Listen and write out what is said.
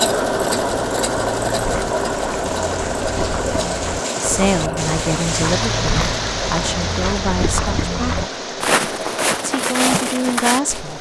Sail when I get into Liverpool. I shall go by a Scotch packet. What's he going to do in Glasgow?